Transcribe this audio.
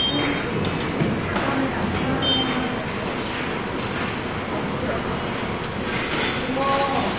(no speech)